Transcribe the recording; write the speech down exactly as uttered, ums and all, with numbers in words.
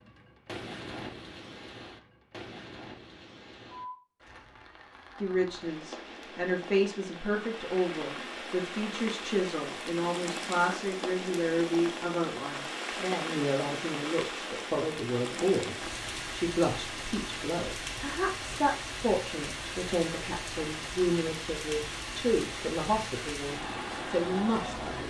Riches, and her face was a perfect oval, with features chiseled in almost classic regularity of outline. Then, realising the looks that followed the word all, she blushed peach blood. Perhaps that's fortunate, returned the captain, ruminatively. True, from the hospital ward, so you must marry